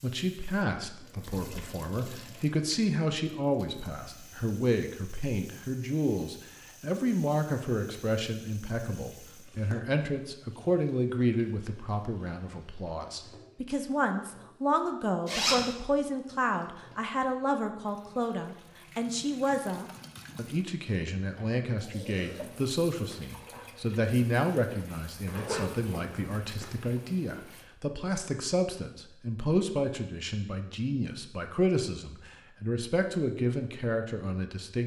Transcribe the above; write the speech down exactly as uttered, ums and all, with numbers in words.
When she passed the poor performer, he could see how she always passed. Her wig, her paint, her jewels, every mark of her expression impeccable, and her entrance accordingly greeted with the proper round of applause. Because once, long ago, before the poison cloud, I had a lover called Clodagh, and she was a... On each occasion at Lancaster Gate, the social scene, so that he now recognized in it something like the artistic idea, the plastic substance, imposed by tradition, by genius, by criticism, and respect to a given character on a distinct